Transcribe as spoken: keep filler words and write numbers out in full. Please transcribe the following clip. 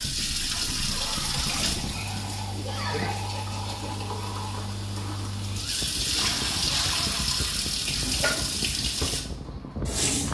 (no speech)